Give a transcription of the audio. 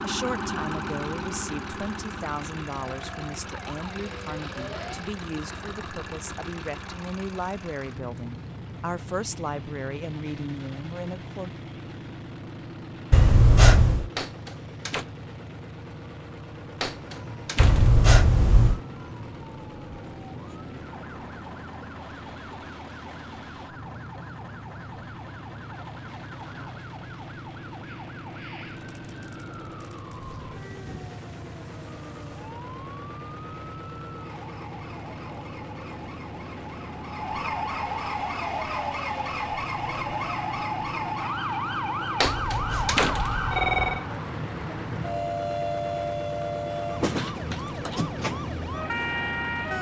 A short time ago we received $20,000 from Mr. Andrew Carnegie to be used for the purpose of erecting a new library building. Our first library and reading room were in accordance.